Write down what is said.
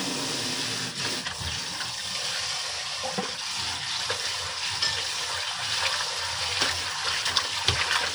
(no speech)